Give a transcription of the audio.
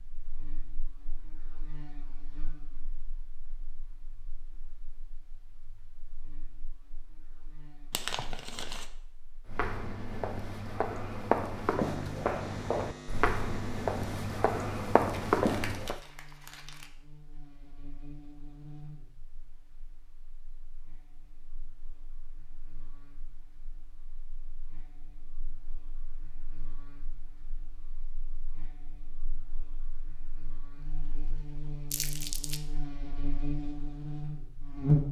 (no speech)